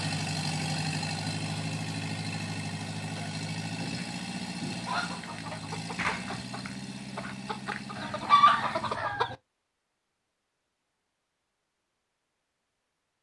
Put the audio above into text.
(no speech)